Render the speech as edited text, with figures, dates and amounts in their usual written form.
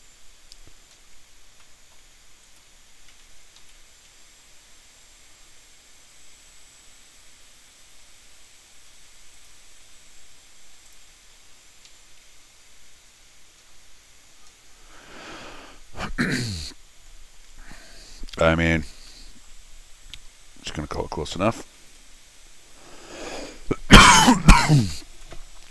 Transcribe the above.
I mean, just going to call it close enough.